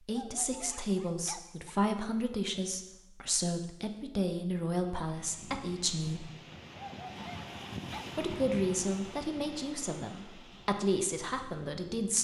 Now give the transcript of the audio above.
8 to 6 tables with 500 dishes are served every day in the royal palace at each meal. For the good reason that he made use of them. At least it happened that he did so.